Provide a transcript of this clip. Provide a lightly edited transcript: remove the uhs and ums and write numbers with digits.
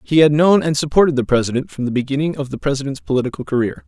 He had known and supported the president from the beginning of the president's political career.